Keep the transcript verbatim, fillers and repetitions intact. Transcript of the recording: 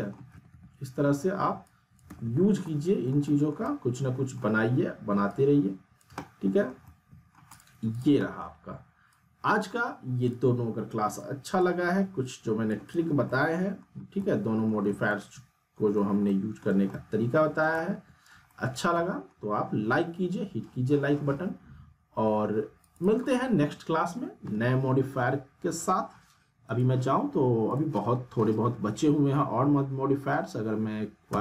इस तरह से आप यूज कीजिए इन चीज़ों का, कुछ ना कुछ बनाइए, बनाते रहिए, ठीक है। ये रहा आपका आज का ये दोनों, अगर क्लास अच्छा लगा है, कुछ जो मैंने ट्रिक बताए हैं, ठीक है, दोनों मॉडिफायर्स को जो हमने यूज करने का तरीका बताया है, अच्छा लगा तो आप लाइक कीजिए, हिट कीजिए लाइक बटन, और मिलते हैं नेक्स्ट क्लास में नए मॉडिफायर के साथ। अभी मैं चाहूँ तो अभी बहुत थोड़े बहुत बचे हुए हैं और मॉडिफायर्स, अगर मैं